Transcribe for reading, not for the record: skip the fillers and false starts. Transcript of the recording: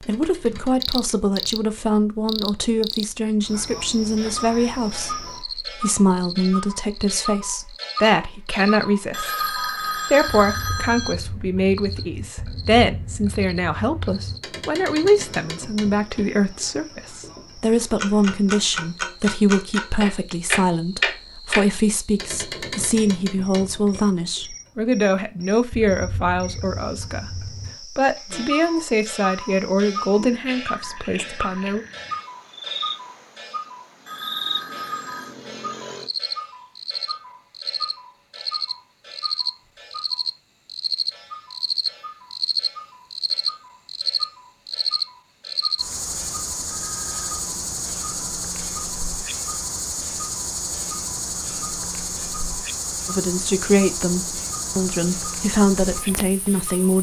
It would have been quite possible that you would have found one or two of these strange inscriptions in this very house. He smiled in the detective's face. That he cannot resist. Therefore, conquest will be made with ease. Then, since they are now helpless, why not release them and send them back to the Earth's surface? There is but one condition, that he will keep perfectly silent, for if he speaks, the scene he beholds will vanish. Ruggedo had no fear of Files or Ozga, but to be on the safe side, he had ordered golden handcuffs placed upon their... evidence to create them. He found that it contained nothing more